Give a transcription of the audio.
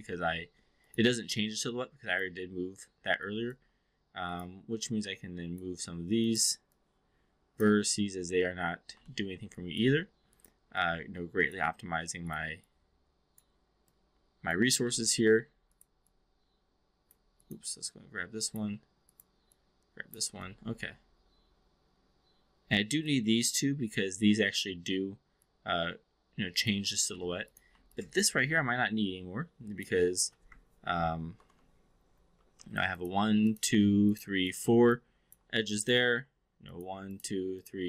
because it doesn't change the silhouette because I already did move that earlier, which means I can then move some of these vertices as they are not doing anything for me either. Greatly optimizing my resources here. Oops, let's go and grab this one. Grab this one. Okay. And I do need these two because these actually do change the silhouette. But this right here I might not need anymore because I have a 1, 2, 3, 4 edges there. 1, 2, 3,